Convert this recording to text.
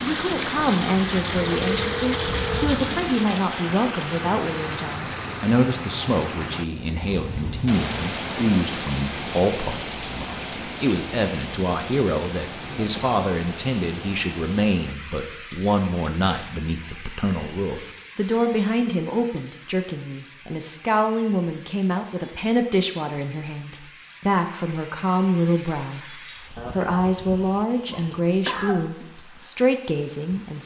"You couldn't come," answered Gertie anxiously. He was afraid he might not be welcome without William John. I noticed the smoke which he inhaled continually oozed from all parts of his mouth. It was evident to our hero that his father intended he should remain but one more night beneath the paternal roof. The door behind him opened jerkingly, and a scowling woman came out with a pan of dishwater in her hand. Back from her calm little brow, her eyes were large and grayish blue, straight-gazing and